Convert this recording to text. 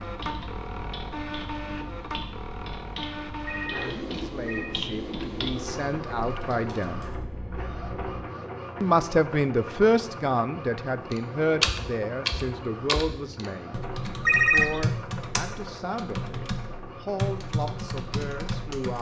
Slave ship to be sent out by them. It must have been the first gun that had been heard there since the world was made, for at the sound of it, whole flocks of birds flew